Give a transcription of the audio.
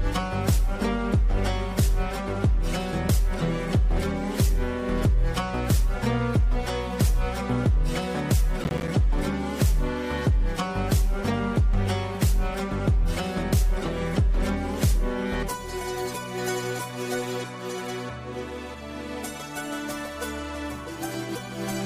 (no speech)